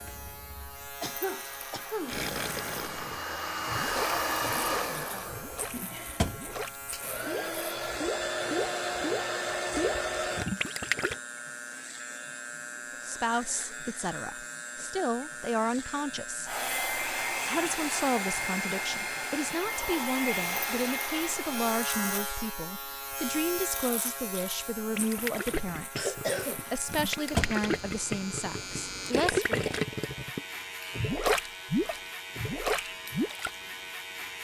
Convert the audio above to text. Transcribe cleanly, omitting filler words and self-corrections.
Spouse, etc. Still, they are unconscious. How does one solve this contradiction? It is not to be wondered at that in the case of a large number of people, the dream discloses the wish for the removal of the parents, especially the parent of the same sex. Less